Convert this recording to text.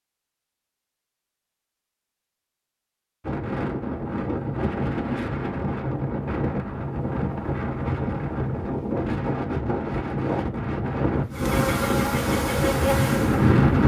(no speech)